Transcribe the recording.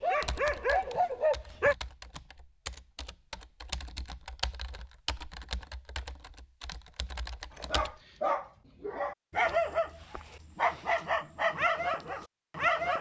(no speech)